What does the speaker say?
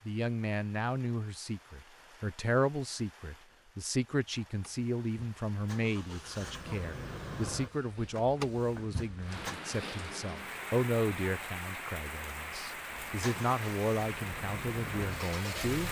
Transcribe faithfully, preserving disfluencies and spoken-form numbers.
The young man now knew her secret, her terrible secret, the secret she concealed even from her maid with such care, the secret of which all the world was ignorant except himself. "Oh no, dear Count," cried Aramis. "Is it not a warlike encounter that we are going to?"